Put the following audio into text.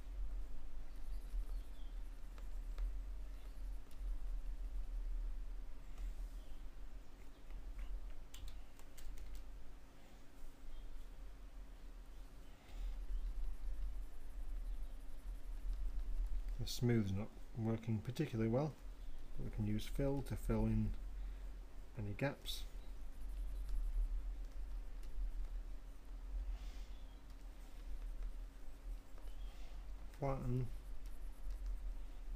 The smooth's not working particularly well, but we can use fill to fill in any gaps. Flatten.